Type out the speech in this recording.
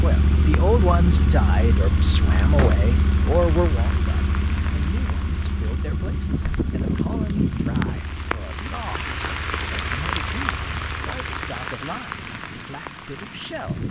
Well, the old ones died or swam away or were walked out, and new ones filled their places, and the colony thrived for a long time and had a deep, white stock of lime and flat bit of shell